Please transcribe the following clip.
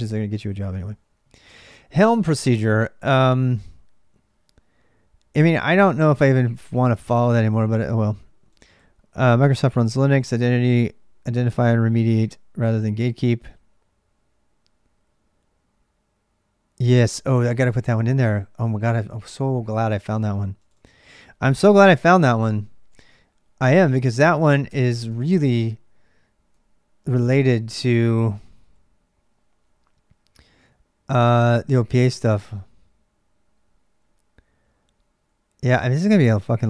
They're going to get you a job anyway. Helm procedure. I mean, I don't know if I even want to follow that anymore, but well. Microsoft runs Linux. Identity, identify and remediate rather than gatekeep. Yes. Oh, I got to put that one in there. Oh my God. I'm so glad I found that one. I'm so glad I found that one. I am, because that one is really related to the OPA stuff. Yeah, I mean, this is going to be a fucking